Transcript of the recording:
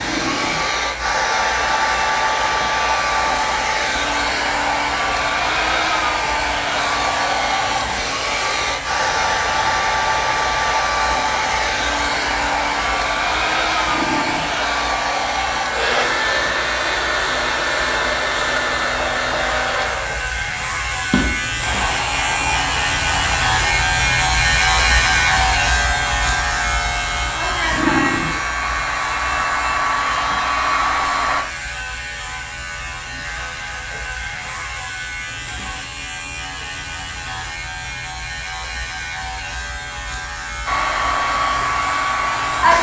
Ada